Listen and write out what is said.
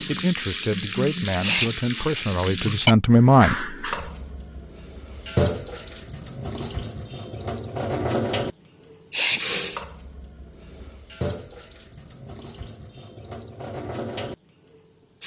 It interested the great man to attend personally to the San Tome mine.